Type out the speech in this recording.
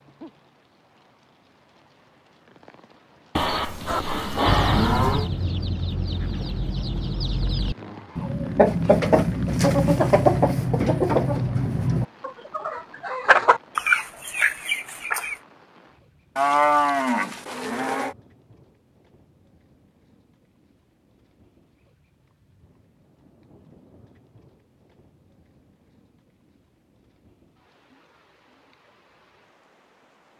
(no speech)